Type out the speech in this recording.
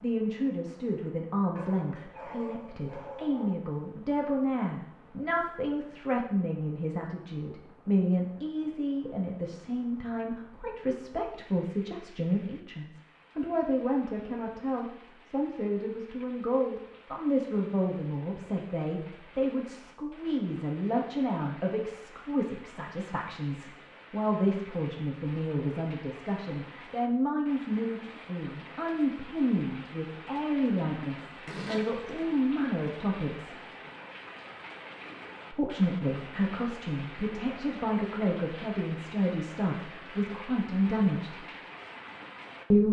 The intruder stood within arm's length, collected, amiable, debonair, nothing threatening in his attitude, merely an easy and at the same time quite respectful suggestion of interest. And where they went I cannot tell. Some say that it was to win gold. From this revolving orb, said they would squeeze a luncheon out of exquisite satisfactions. While this portion of the meal was under discussion, their minds moved free, unpinned with airy lightness, over all manner of topics. Fortunately, her costume, protected by the cloak of heavy and sturdy stuff, was quite undamaged.